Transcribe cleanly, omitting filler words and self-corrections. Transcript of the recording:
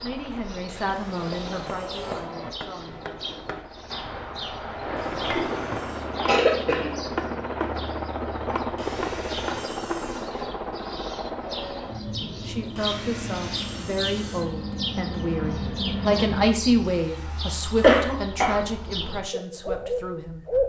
Lady Henry sat alone in her brightly lighted drawing room. She felt herself very old and weary. Like an icy wave, a swift and tragic impression swept through him.